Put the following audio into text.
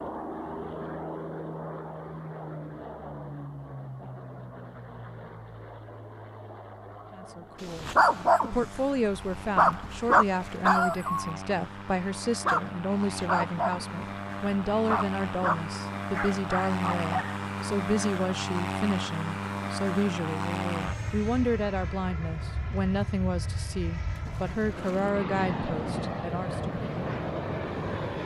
The portfolios were found shortly after Emily Dickinson's death by her sister and only surviving housemate, when duller than our dullness, the busy darling lay. So busy was she, finishing, so leisurely away. We wondered at our blindness, when nothing was to see, but her Carrara guidepost at our stern.